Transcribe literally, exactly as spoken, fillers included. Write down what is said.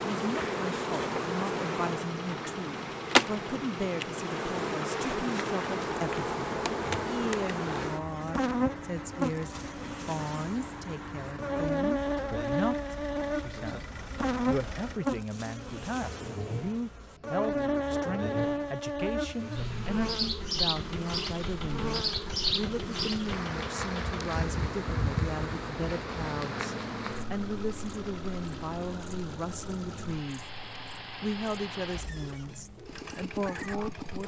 It was not my fault for not advising her too, for I couldn't bear to see the poor boy stripping himself of everything." "Here you are," said Squeers. "Hans, take care of him." "Why not?" she said. "You have everything a man could have: youth, health, strength, education, energy." Stoutly outside the window we looked at the moon, which seemed to rise with difficulty out of its bed of clouds, and we listened to the wind violently rustling the trees. We held each other's hands, and for a whole quarter